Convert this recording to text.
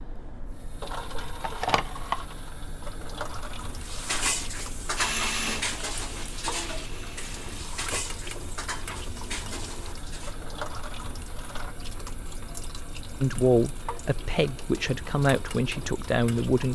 Wall, a peg which had come out when she took down the wooden